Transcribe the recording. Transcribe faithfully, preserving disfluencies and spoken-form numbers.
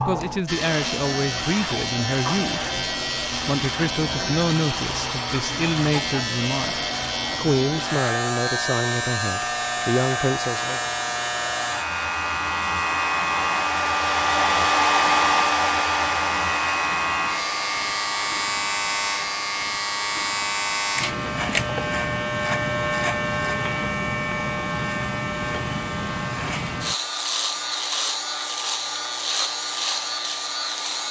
because it is the air she always breathed in her youth. Monte Cristo took no notice of this ill-natured remark. The queen, smiling, made a sign with her head. The young princess opened.